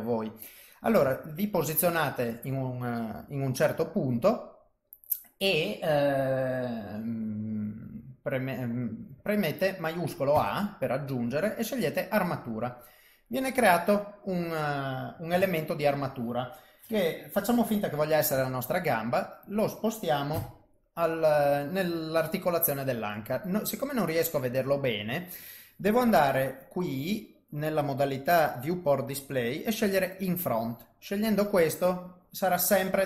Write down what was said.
voi. Allora vi posizionate in un certo punto e premete maiuscolo A per aggiungere e scegliete armatura. Viene creato un elemento di armatura che facciamo finta che voglia essere la nostra gamba, lo spostiamo nell'articolazione dell'anca. Siccome non riesco a vederlo bene, devo andare qui nella modalità Viewport Display e scegliere In Front. Scegliendo questo sarà sempre